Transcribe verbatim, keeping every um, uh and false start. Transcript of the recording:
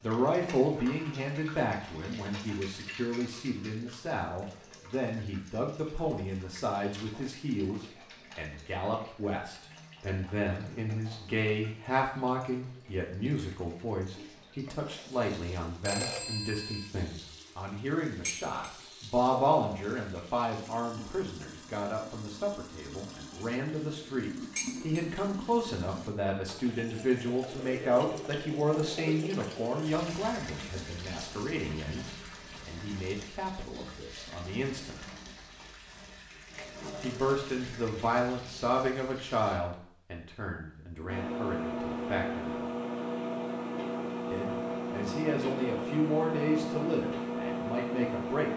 the rifle being handed back to him when he was securely seated in the saddle. Then he dug the pony in the sides with his heels and galloped west. And then, in his gay, half-mocking, yet musical voice, he touched lightly on vast and distant things. On hearing the shots, Bob Ollinger and the five armed prisoners got up from the supper table and ran to the street. He had come close enough for that astute individual to make out that he wore the same uniform young Gladwin had been masquerading in, and he made capital of this on the instant. He burst into the violent sobbing of a child and turned and ran hurriedly to the factory. As he has only a few more days to live and might make a break